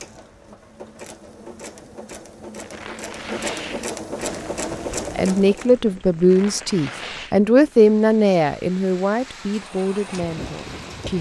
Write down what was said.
and necklet of baboon's teeth, and with them Nanea in her white bead-bordered mantle.